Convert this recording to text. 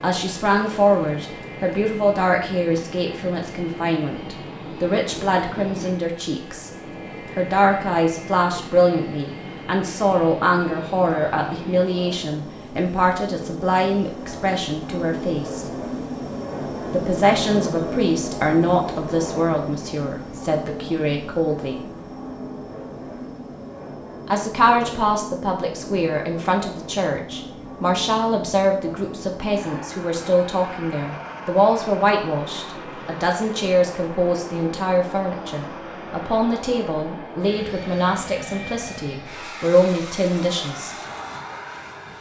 As she sprang forward, her beautiful dark hair escaped from its confinement. The rich blood crimsoned her cheeks. Her dark eyes flashed brilliantly, and sorrow, anger, horror at the humiliation imparted a sublime expression to her face. "The possessions of a priest are not of this world, monsieur," said the curé coldly. As the carriage passed the public square in front of the church, Martial observed the groups of peasants who were still talking there. The walls were whitewashed. A dozen chairs composed the entire furniture. Upon the table, laid with monastic simplicity, were only tin dishes.